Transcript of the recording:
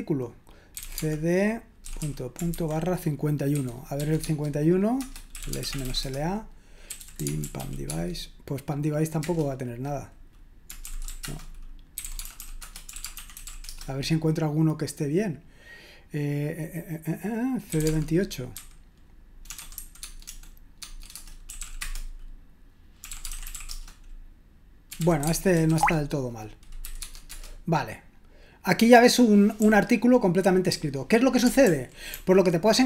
artículo cd./51. A ver el 51, el s-la, pim pam device. Pues pam device tampoco va a tener nada. No. A ver si encuentro alguno que esté bien. cd28. Bueno, este no está del todo mal. Vale. Aquí ya ves un artículo completamente escrito. ¿Qué es lo que sucede? Por lo que te puedes